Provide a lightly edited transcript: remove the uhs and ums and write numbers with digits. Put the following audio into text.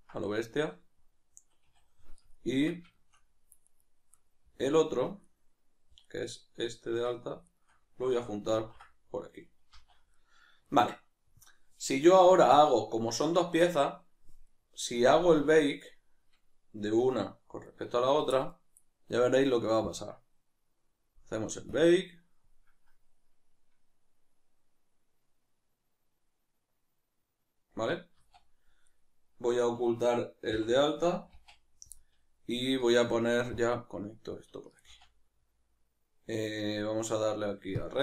a lo bestia. Y el otro, que es este de alta, lo voy a juntar por aquí. Vale. Si yo ahora hago, como son dos piezas, si hago el bake de una con respecto a la otra, ya veréis lo que va a pasar. Hacemos el bake. ¿Vale? Voy a ocultar el de alta y voy a poner, ya conecto esto por aquí. Vamos a darle aquí a red.